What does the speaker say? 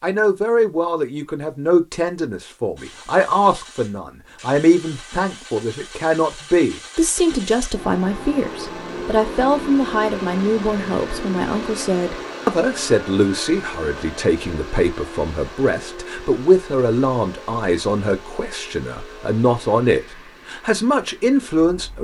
I know very well that you can have no tenderness for me. I ask for none. I am even thankful that it cannot be. This seemed to justify my fears, but I fell from the height of my newborn hopes when my uncle said, "Mother," said Lucy, hurriedly taking the paper from her breast, but with her alarmed eyes on her questioner and not on it, "has much influence